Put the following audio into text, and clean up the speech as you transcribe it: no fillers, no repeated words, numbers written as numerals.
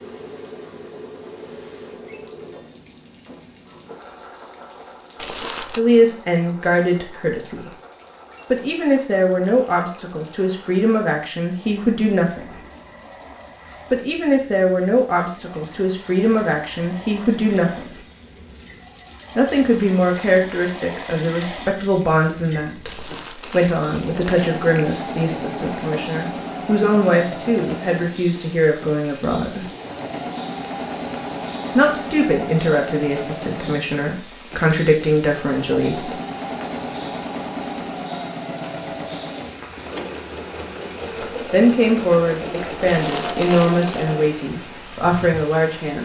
Ilias and guarded courtesy. But even if there were no obstacles to his freedom of action, he would do nothing. But even if there were no obstacles to his freedom of action, he would do nothing. Nothing could be more characteristic of the respectable bond than that, went on, with a touch of grimness, the assistant commissioner, whose own wife, too, had refused to hear of going abroad. Not stupid, interrupted the assistant commissioner, contradicting deferentially. Then came forward, expanded, enormous and weighty, offering a large hand.